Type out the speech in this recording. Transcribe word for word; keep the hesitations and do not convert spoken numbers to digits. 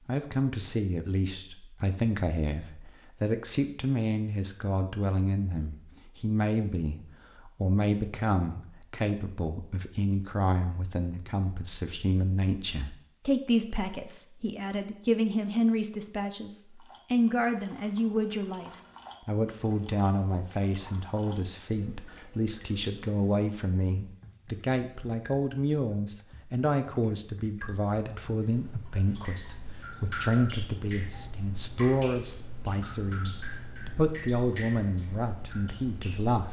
I have come to see, at least I think I have, that except a man has God dwelling in him, he may be, or may become, capable of any crime within the compass of human nature. Take these packets," he added, giving him Henry's dispatches, "and guard them as you would your life." I would fall down on my face and hold his feet, lest he should go away from me, to gape like old mules, and I cause to be provided for them a banquet, with drink of the best, and store of spiceries, to put the old woman in rut and heat of lust.